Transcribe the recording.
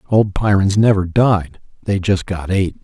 Old Pyrans never died, they just got ate.